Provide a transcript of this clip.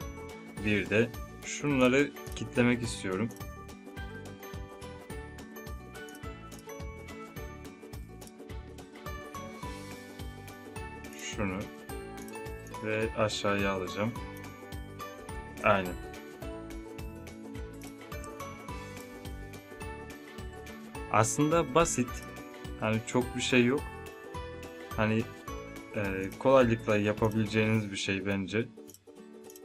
Bir de şunları kitlemek istiyorum. Şunu ve aşağıya alacağım. Aynen. Aslında basit. Hani çok bir şey yok. Hani kolaylıkla yapabileceğiniz bir şey bence.